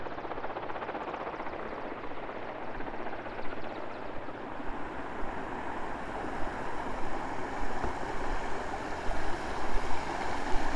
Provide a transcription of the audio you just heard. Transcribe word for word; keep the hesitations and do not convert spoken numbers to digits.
(no speech)